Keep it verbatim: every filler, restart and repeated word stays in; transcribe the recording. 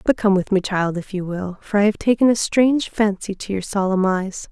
But come with me, child, if you will, for I have taken a strange fancy to your solemn eyes.